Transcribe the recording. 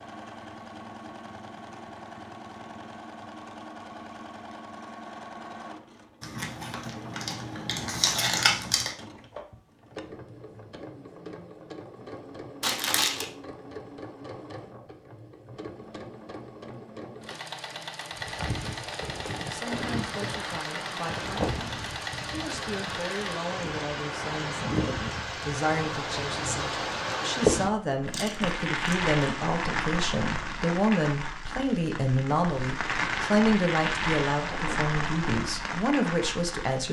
Very lonely while they were saying something, desiring to change the subject. She saw them, Edna could hear them in altercation. The woman, plainly an anomaly, claiming the right to be allowed to perform her duties, one of which was to answer